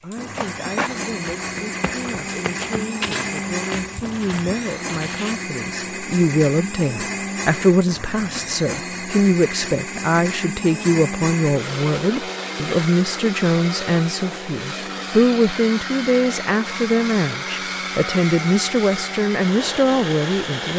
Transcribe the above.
I think I have been experienced in changes that will continue merit my confidence you will obtain. After what is past, sir, can you expect I should take you upon your word? Of Mr. Jones and Sophia, who within 2 days after their marriage attended Mr. Western and Mr. Allworthy into